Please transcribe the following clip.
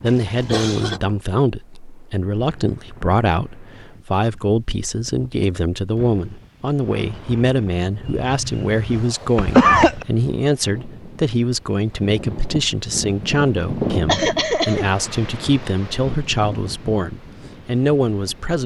Then the headman was dumbfounded and reluctantly brought out 5 gold pieces and gave them to the woman. On the way, he met a man who asked him where he was going, and he answered that he was going to make a petition to Singh Chando him, and asked him to keep them till her child was born, and no one was present